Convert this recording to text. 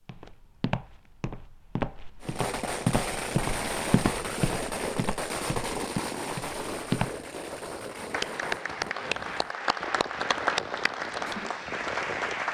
(no speech)